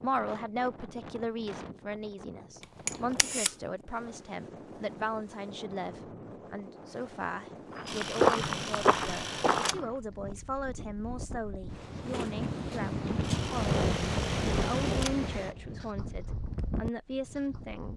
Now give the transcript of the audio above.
Morrill had no particular reason for uneasiness. Monte Cristo had promised him that Valentine should live, and so far, he had always accorded her. The two older boys followed him more slowly, yawning, growling, quarreling. The old Green church was haunted, and that fearsome thing